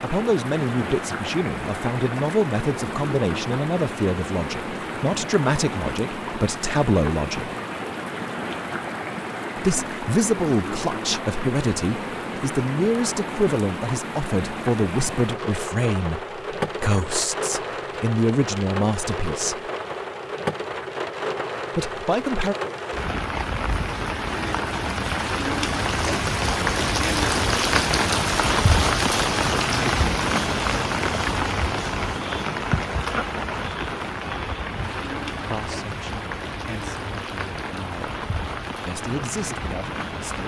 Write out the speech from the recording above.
Upon those many new bits of machinery are founded novel methods of combination in another field of logic. Not dramatic logic, but tableau logic. This visible clutch of heredity is the nearest equivalent that is offered for the whispered refrain, ghosts, in the original masterpiece. But by comparison, exist without still